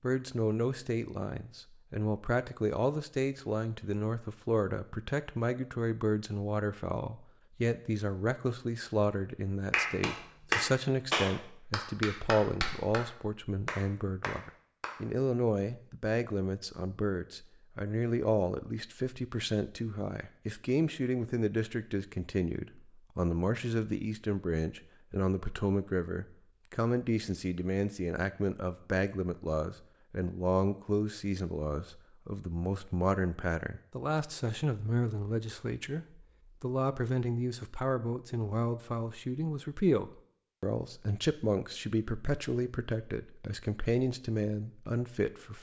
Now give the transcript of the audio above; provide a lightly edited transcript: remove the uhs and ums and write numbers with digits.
Birds know no state lines, and while practically all the states lying to the north of Florida protect migratory birds and waterfowl, yet these are recklessly slaughtered in that state to such an extent as to be appalling to all sportsmen and bird lovers. In Illinois, the bag limits on birds are nearly all at least 50% too high. If game shooting within the district is continued, on the marshes of the Eastern Branch and on the Potomac River, common decency demands the enactment of bag limit laws and long closed season laws of the most modern pattern. The last session of the Maryland legislature, the law preventing the use of powerboats in wildfowl shooting was repealed. Squirrels and chipmunks should be perpetually protected as companions to man, unfit for